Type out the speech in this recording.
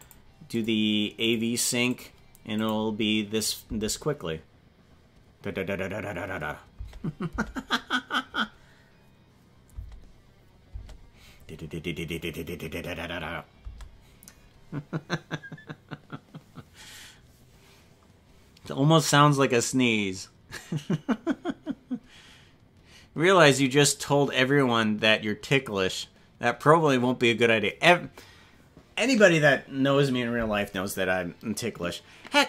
do the AV sync, and it'll be this quickly. Da da da da da da da da. It almost sounds like a sneeze. Realize you just told everyone that you're ticklish. That probably won't be a good idea. Anybody that knows me in real life knows that I'm ticklish. Heck,